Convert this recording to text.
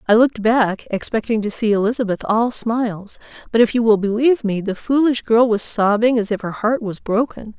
I looked back, expecting to see Elizabeth all smiles, but if you will believe me, the foolish girl was sobbing as if her heart was broken.